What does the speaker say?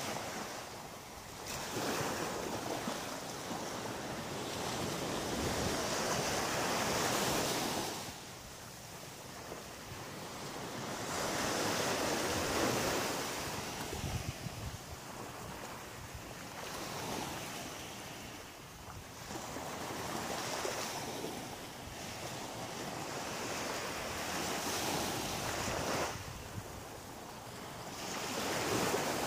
(no speech)